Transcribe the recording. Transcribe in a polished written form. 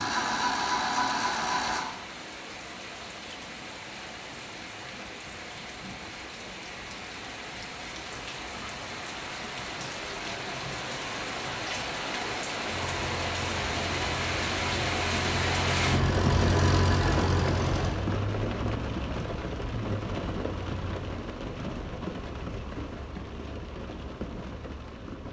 (no speech)